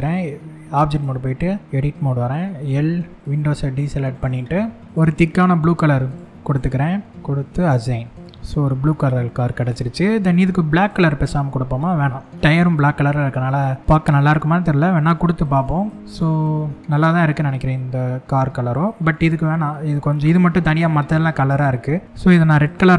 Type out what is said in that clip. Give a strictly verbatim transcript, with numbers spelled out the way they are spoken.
பண்ணிட்டேன். Object mode போய்ட்டு edit mode வரேன். எல் விண்டோஸை டீசெலக்ட் பண்ணிவிட்டு ஒரு திக்கான ப்ளூ கலர் கொடுத்துக்கிறேன். கொடுத்து அசைன். ஸோ ஒரு ப்ளூ கலர் கார் கிடச்சிருச்சு. தென் இதுக்கு பிளாக் கலர் பேசாமல் கொடுப்போமா? வேணாம். டயரும் பிளாக் கலராக இருக்கனால பார்க்க நல்லா இருக்குமான்னு தெரில, வேணால் கொடுத்து பார்ப்போம். ஸோ நல்லா தான் இருக்குன்னு நினைக்கிறேன் இந்த கார் கலரும். பட் இதுக்கு வேணாம், இது கொஞ்சம் இது மட்டும் தனியாக மற்றெல்லாம் கலராக இருக்குது. ஸோ இதை நான் ரெட் கலர்